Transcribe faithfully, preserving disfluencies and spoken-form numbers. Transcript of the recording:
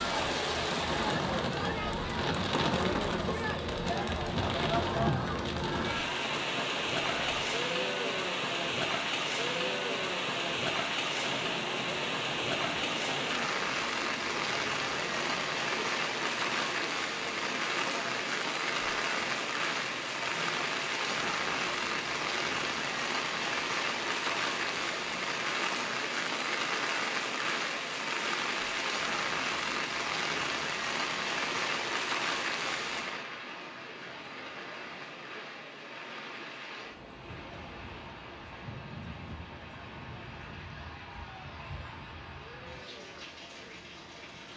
(no speech)